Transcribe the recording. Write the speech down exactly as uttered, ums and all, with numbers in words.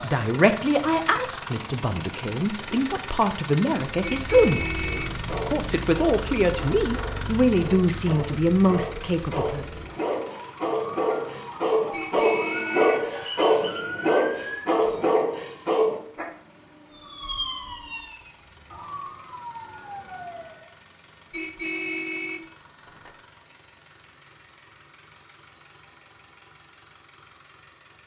Directly I asked Mister Bundercombe in what part of America his home was. Of course, it was all clear to me. You really do seem to be a most capable person.